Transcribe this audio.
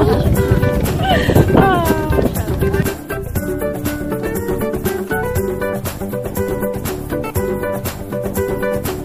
(no speech)